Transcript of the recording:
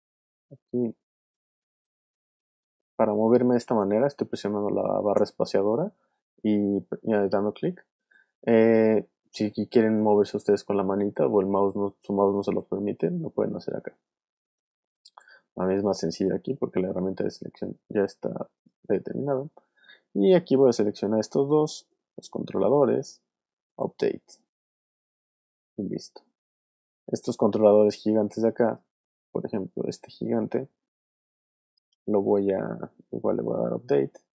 Aquí, para moverme de esta manera, estoy presionando la barra espaciadora y dando clic. Si quieren moverse ustedes con la manita o el mouse su mouse no se los permite, lo pueden hacer acá. A mí es más sencilla aquí porque la herramienta de selección ya está determinada. Y aquí voy a seleccionar estos dos, los controladores, Update. Y listo. Estos controladores gigantes de acá, por ejemplo este gigante, igual le voy a dar Update